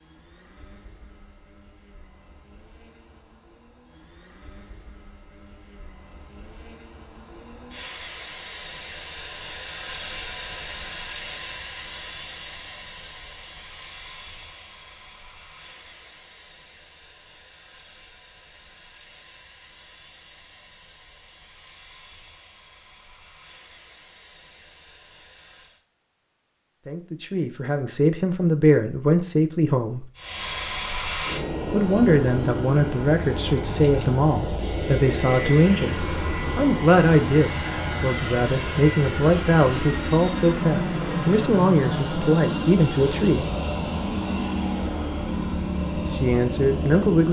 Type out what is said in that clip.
Thank the tree for having saved him from the bear and went safely home. What wonder then that one of the records should say of them all, that they saw 2 angels. "I'm glad I did," spoke the rabbit, making a polite bow with his tall silk hat, for Mr. Longears was polite even to a tree. She answered, and Uncle Wiggily